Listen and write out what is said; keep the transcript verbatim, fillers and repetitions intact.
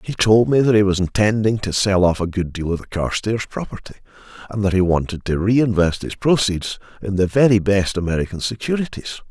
He told me that he was intending to sell off a good deal of the Carstairs property, and that he wanted to reinvest his proceeds in the very best American securities.